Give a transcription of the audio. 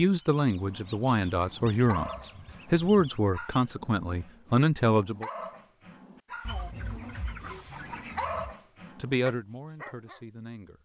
used the language of the Wyandots or Hurons. His words were, consequently, unintelligible, to be uttered more in courtesy than anger.